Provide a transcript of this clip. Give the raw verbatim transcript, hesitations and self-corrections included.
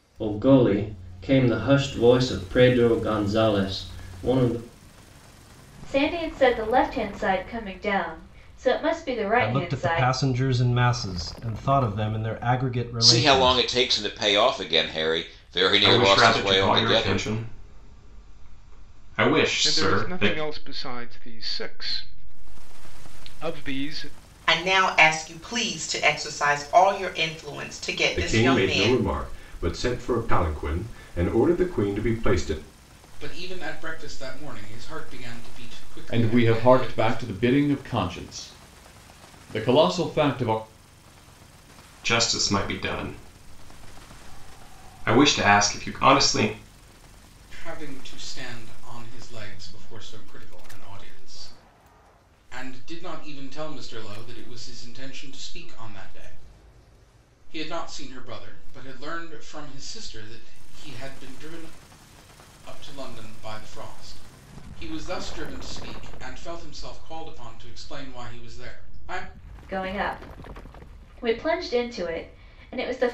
Ogoli came the hushed voice of Pedro Gonzalez, one of the... Sandy had said the left-hand side coming down, so it must be the right-hand side. I looked at the passengers in masses and thought of them in their aggregate relations. See how long it takes him to pay off again, Harry. Very near lost his way altogether. I wish, and sir, there was nothing else besides these six. Of these... I now ask you please to exercise all your influence to get this young man... The king made no remark, but sent for a palanquin and ordered the queen to be placed in. But even at breakfast that morning, his heart began to beat quickly. And we have harked back to the bidding of conscience. The colossal fact of our... Justice might be done. I wish to ask if you honestly... Having to stand on his legs before so critical an audience. And did not even tell Mister Lowe that it was his intention to speak on that day. He had not seen her brother, but had learned from his sister that he had been driven up to London by the frost. He was thus driven to speak, and felt himself called upon to explain why he was there. I'm going up. We plunged into it, and it was the